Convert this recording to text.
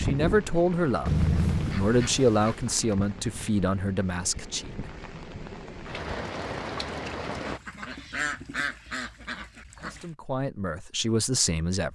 She never told her love, nor did she allow concealment to feed on her damask cheek. Quiet mirth, she was the same as ever.